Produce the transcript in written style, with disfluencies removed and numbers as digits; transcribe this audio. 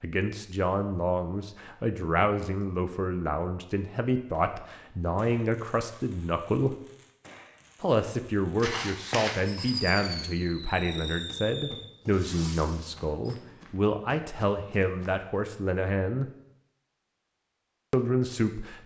Against John Long's a drowsing loafer lounged in heavy thought, gnawing a crusted knuckle. "Tell us if you're worth your salt, and be damned to you," Paddy Leonard said. "Knows you, numbskull. Will I tell him, that horse Lenehan?" Children's soup